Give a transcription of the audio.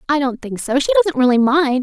I don't think so. She doesn't really mind.